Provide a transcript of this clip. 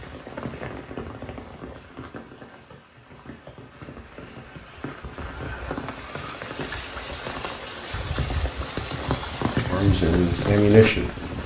Arms and ammunition.